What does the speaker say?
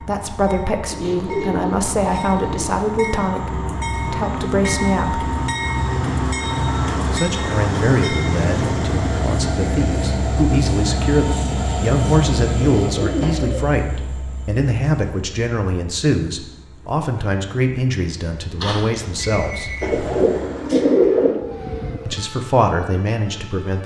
That's Brother Peck's view, and I must say I found it decidedly tonic. It helped to brace me out. Such are invariably led to the haunts of the thieves, who easily secure them. Young horses and mules are easily frightened, and in the havoc which generally ensues, oftentimes great injury is done to the runaways themselves. Just for fodder, they manage to prevent